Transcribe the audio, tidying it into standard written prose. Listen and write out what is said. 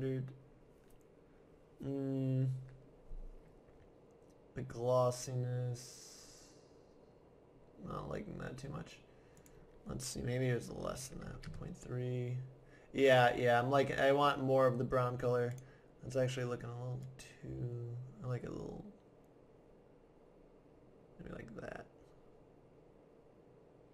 The glossiness, not liking that too much. Let's see, maybe it was less than that, 0.3. Yeah, I'm like, I want more of the brown color. It's actually looking a little too, I like it a little, maybe like that.